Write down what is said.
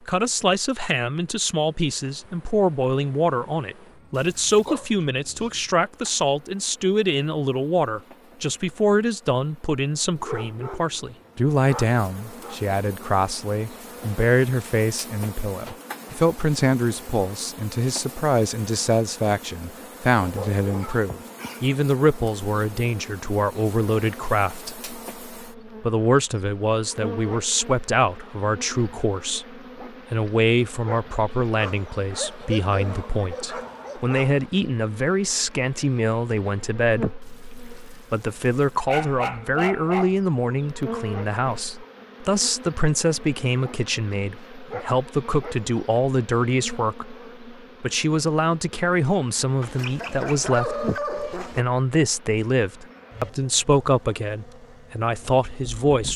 Cut a slice of ham into small pieces and pour boiling water on it. Let it soak a few minutes to extract the salt and stew it in a little water. Just before it is done, put in some cream and parsley. "Do lie down," she added crossly, and buried her face in the pillow. He felt Prince Andrew's pulse, and to his surprise and dissatisfaction, found it had improved. Even the ripples were a danger to our overloaded craft. But the worst of it was that we were swept out of our true course, and away from our proper landing place behind the point. When they had eaten a very scanty meal, they went to bed. But the fiddler called her up very early in the morning to clean the house. Thus the princess became a kitchen maid, and helped the cook to do all the dirtiest work. But she was allowed to carry home some of the meat that was left, and on this they lived. The captain spoke up again, and I thought his voice